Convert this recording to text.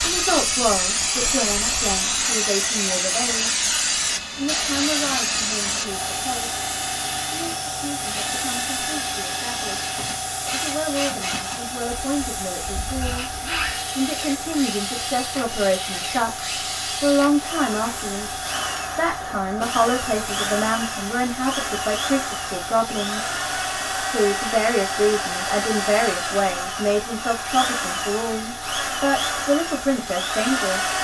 It's so close. Put your on the flat. You're facing over there. And the camera right to the post. It's a well-organized and well-appointed military force, and it continued in successful operation as such for a long time afterwards. That time, the hollow places of the mountain were inhabited by creatures called goblins, who, for various reasons and in various ways, made themselves troublesome for all. But the little princess Danger